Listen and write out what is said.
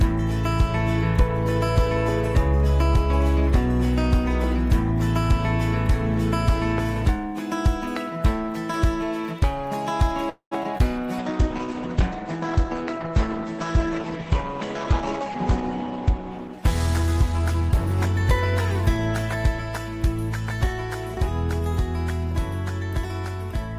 (no speech)